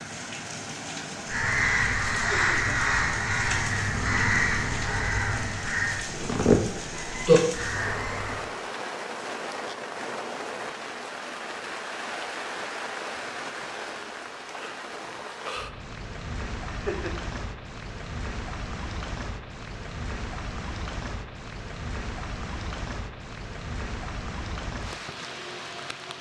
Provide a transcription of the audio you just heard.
(no speech)